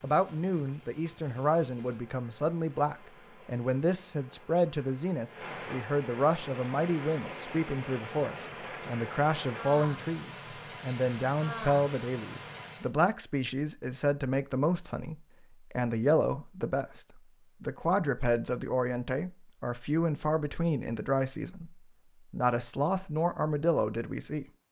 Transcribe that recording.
About noon, the eastern horizon would become suddenly black, and when this had spread to the zenith, we heard the rush of a mighty wind sweeping through the forest, and the crash of falling trees, and then down fell the deluge. The black species is said to make the most honey, and the yellow the best. The quadrupeds of the Oriente are few and far between in the dry season. Not a sloth nor armadillo did we see.